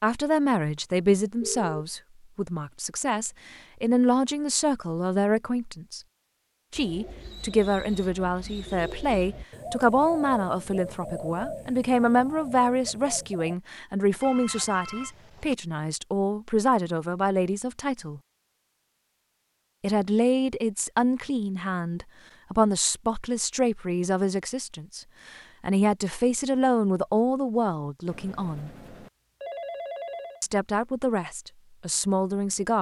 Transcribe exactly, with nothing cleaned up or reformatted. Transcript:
After their marriage, they busied themselves, with marked success, in enlarging the circle of their acquaintance. She, to give her individuality fair play, took up all manner of philanthropic work and became a member of various rescuing and reforming societies patronized or presided over by ladies of title. It had laid its unclean hand upon the spotless draperies of his existence, and he had to face it alone with all the world looking on. Stepped out with the rest, a smouldering cigar